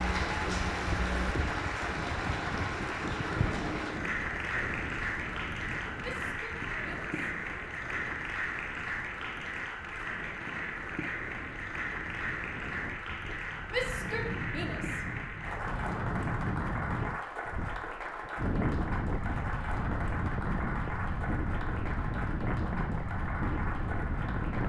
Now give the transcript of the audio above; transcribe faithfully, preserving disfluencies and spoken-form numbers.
(no speech)